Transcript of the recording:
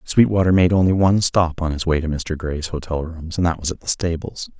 Sweetwater made only one stop on his way to Mr. Gray's hotel rooms, and that was at the stables.